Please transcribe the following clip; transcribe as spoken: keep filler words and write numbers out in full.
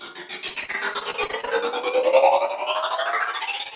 (no speech)